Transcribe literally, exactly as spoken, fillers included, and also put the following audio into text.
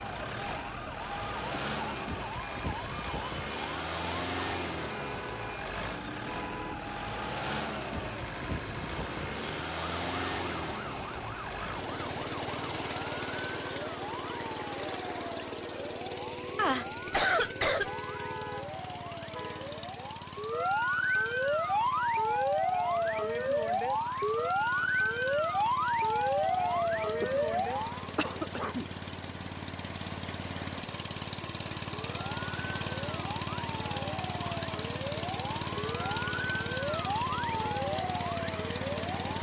(no speech)